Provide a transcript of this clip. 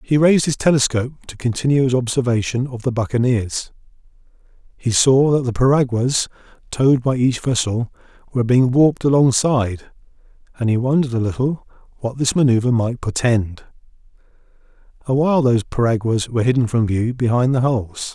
He raised his telescope to continue his observation of the buccaneers. He saw that the piraguas, towed by each vessel, were being warped alongside, and he wondered a little what this manoeuvre might portend. A while those piraguas were hidden from view behind the hulls.